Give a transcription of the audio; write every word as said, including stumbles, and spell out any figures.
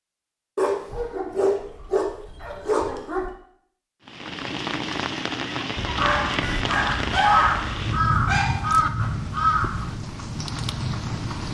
(no speech)